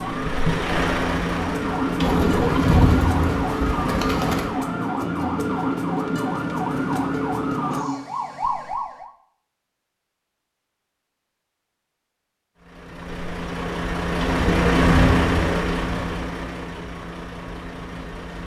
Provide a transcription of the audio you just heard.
(no speech)